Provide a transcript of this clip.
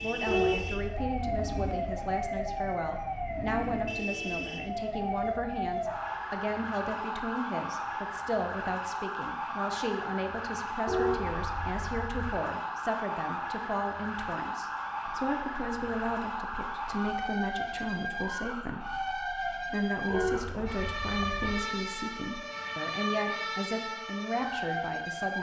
Lord Elmwood, after repeating to Miss Woodley his last night's farewell, now went up to Miss Milner, and taking one of her hands, again held it between his, but still without speaking; while she, unable to suppress her tears, as heretofore, suffered them to fall in torrents. "So I propose we allow Dr. Pitt to make the magic charm which will save them, and that we assist Odo to find the things he is seeking." And yet, as if enraptured by the sudden